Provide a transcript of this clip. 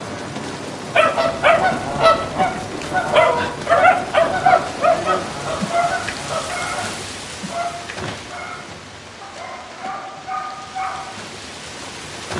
(no speech)